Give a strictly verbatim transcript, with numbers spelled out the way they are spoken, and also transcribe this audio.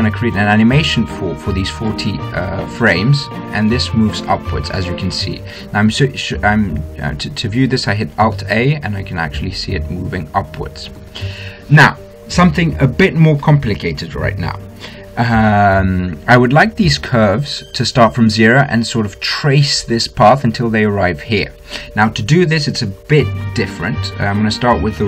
I'm going to create an animation for, for these forty uh, frames, and this moves upwards, as you can see. Now I'm, so, I'm uh, to, to view this, I hit Alt A, and I can actually see it moving upwards. Now, something a bit more complicated right now. Um, I would like these curves to start from zero and sort of trace this path until they arrive here. Now to do this, it's a bit different. I'm going to start with the